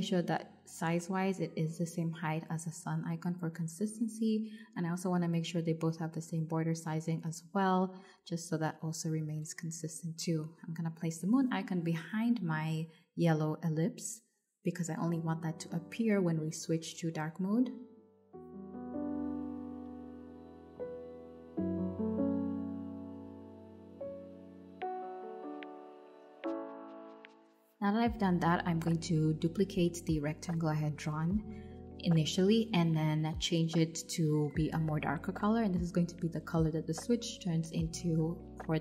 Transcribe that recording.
sure that size-wise it is the same height as the sun icon for consistency, and I also want to make sure they both have the same border sizing as well, just so that also remains consistent too. I'm going to place the moon icon behind my yellow ellipse because I only want that to appear when we switch to dark mode. Now that I've done that, I'm going to duplicate the rectangle I had drawn initially and then change it to be a more darker color, and this is going to be the color that the switch turns into for